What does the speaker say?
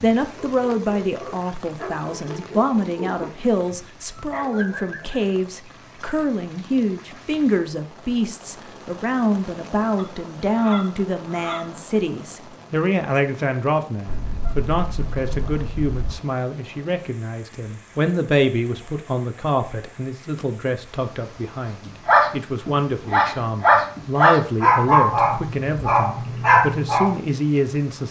Then up the road by the awful thousands, vomiting out of hills, sprawling from caves, curling huge fingers of beasts around and about and down to the man-cities. Maria Alexandrovna could not suppress a good-humoured smile as she recognized him. When the baby was put on the carpet and its little dress tucked up behind, it was wonderfully charming, lively, alert, quick in everything. But as soon as he is in